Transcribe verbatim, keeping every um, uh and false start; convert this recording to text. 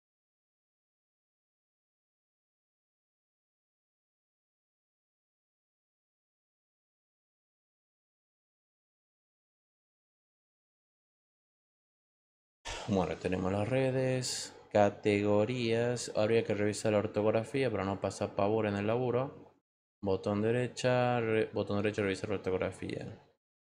Bueno, tenemos las redes, categorías, habría que revisar la ortografía para no pasar pavor en el laburo. Botón derecha, re, botón derecho, revisar la ortografía.